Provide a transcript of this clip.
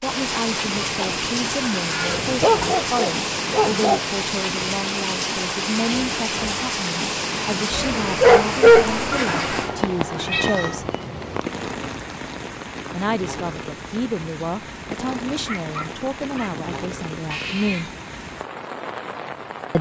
What Miss Allison had said pleased him more than the caution that followed, although it foretold a long course of many interesting happenings, of which she had never the least delight to use as she chose. "When I discovered what heathen you were, I turned missionary and taught them an hour every Sunday afternoon.